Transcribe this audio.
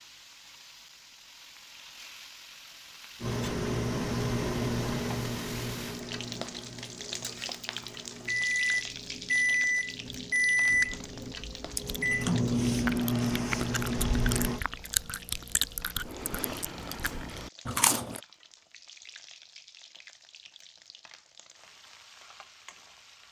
(no speech)